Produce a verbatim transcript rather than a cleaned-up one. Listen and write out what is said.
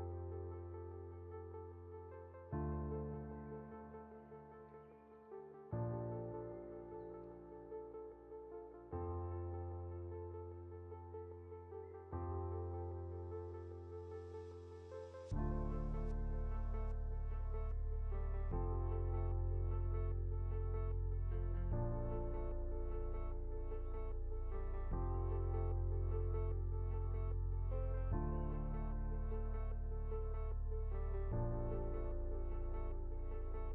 (no speech)